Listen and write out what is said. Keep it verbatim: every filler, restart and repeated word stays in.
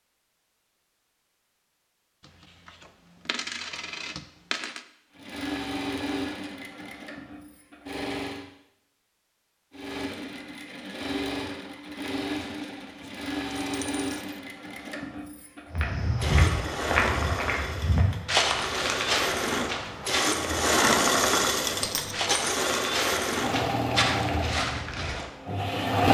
(no speech)